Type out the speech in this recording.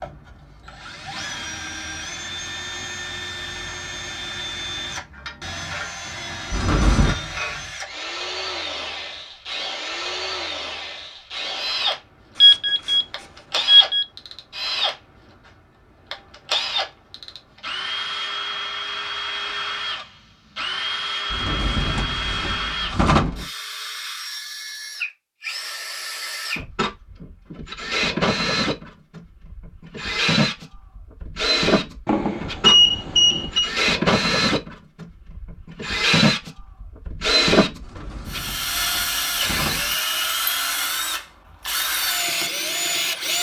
(no speech)